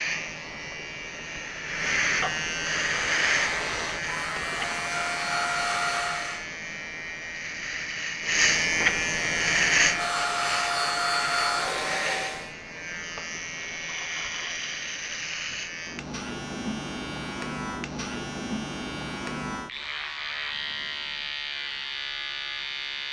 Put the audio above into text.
(no speech)